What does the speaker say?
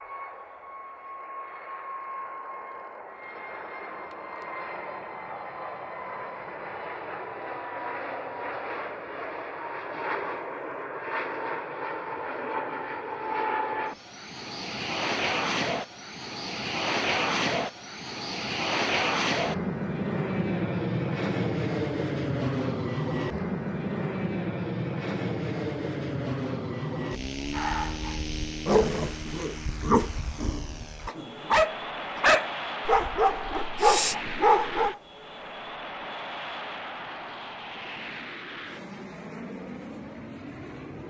(no speech)